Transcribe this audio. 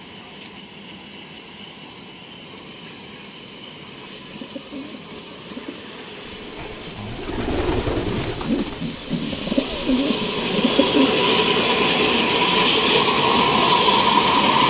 (no speech)